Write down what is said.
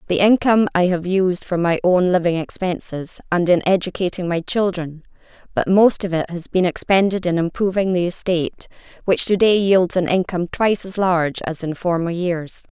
The income I have used for my own living expenses and in educating my children, but most of it has been expended in improving the estate, which today yields an income twice as large as in former years.